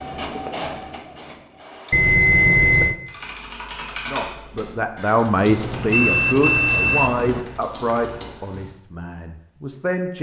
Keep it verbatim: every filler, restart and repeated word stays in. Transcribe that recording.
Not but that thou mayst be a good, a wise, upright, honest man, was then